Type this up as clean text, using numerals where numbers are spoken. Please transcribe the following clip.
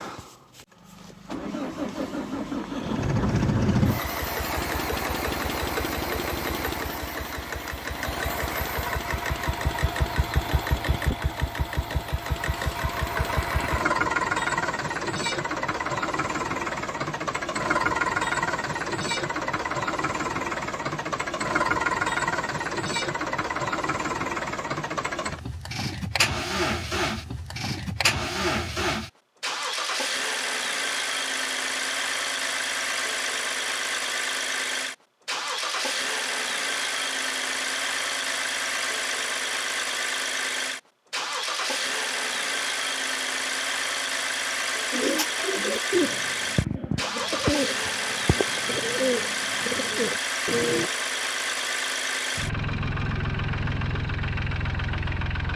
(no speech)